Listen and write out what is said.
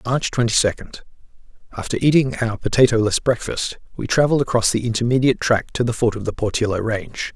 March 22nd. After eating our potato-less breakfast, we travelled across the intermediate track to the foot of the Portillo Range.